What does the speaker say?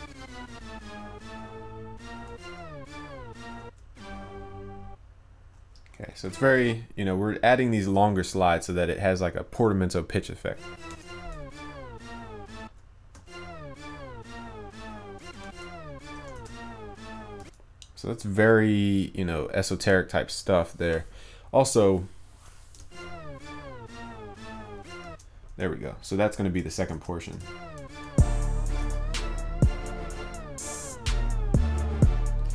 Okay, so it's very, you know, we're adding these longer slides so that it has like a portamento pitch effect. So that's very, you know, esoteric type stuff there. Also, there we go. So that's going to be the second portion.